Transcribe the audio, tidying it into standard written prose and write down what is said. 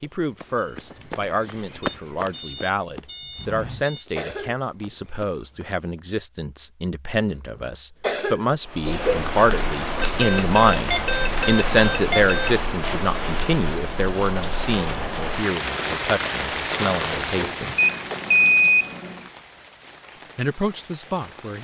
He proved first, by arguments which were largely valid, that our sense data cannot be supposed to have an existence independent of us, but must be, in part at least, in the mind, in the sense that their existence would not continue if there were no seeing, or hearing, or touching, or smelling, or tasting. And approached the spot where